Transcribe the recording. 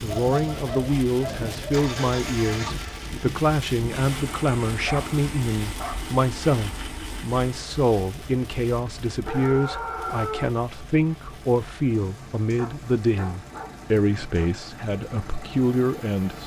The roaring of the wheels has filled my ears. The clashing and the clamor shut me in. Myself, my soul in chaos disappears. I cannot think or feel amid the din. Airy space had a peculiar and